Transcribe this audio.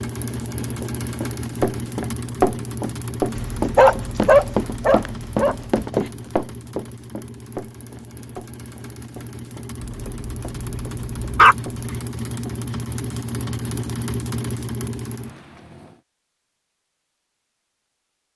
(no speech)